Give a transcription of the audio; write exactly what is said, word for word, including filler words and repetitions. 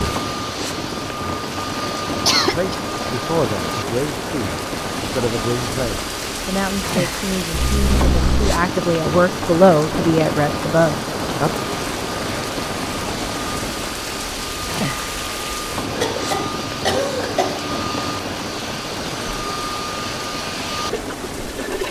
Right before them, a grade two instead of a grade three. The mountains take trees and trees and the two actively at work below to be at rest above. Yep.